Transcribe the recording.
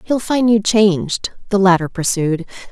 He'll find you changed, the latter pursued,